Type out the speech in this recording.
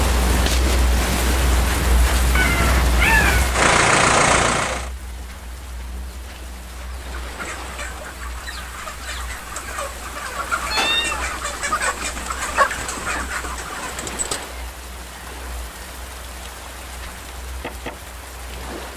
(no speech)